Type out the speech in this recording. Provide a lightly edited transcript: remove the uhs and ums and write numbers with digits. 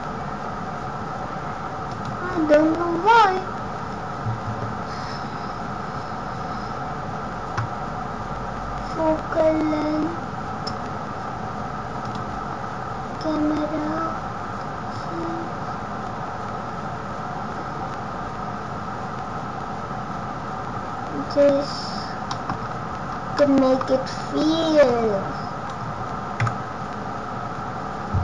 I don't know why. Focal length, camera, just to make it feel.